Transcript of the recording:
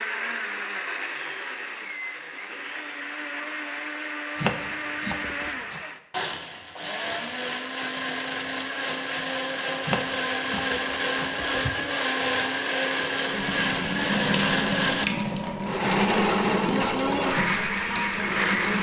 (no speech)